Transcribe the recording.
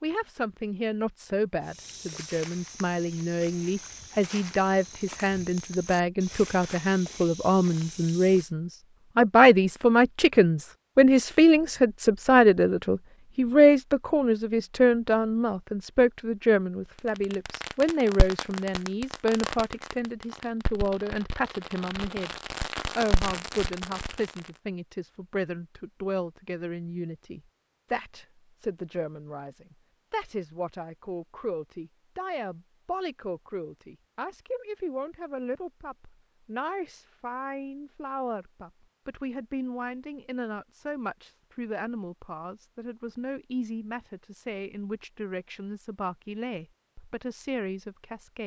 "We have something here not so bad," said the German, smiling knowingly, as he dived his hand into the bag and took out a handful of almonds and raisins. "I buy these for my chickens." When his feelings had subsided a little, he raised the corners of his turned down mouth and spoke to the German with flabby lips. When they rose from their knees, Bonaparte extended his hand to Waldo and patted him on the head. Oh, how good and how pleasant a thing it is for brethren to dwell together in unity! "That," said the German, rising, "that is what I call cruelty, diabolical cruelty. Ask him if he won't have a little pup, nice fine flower pup." But we had been winding in and out so much through the animal paths that it was no easy matter to say in which direction the Sabaki lay, but a series of cascades.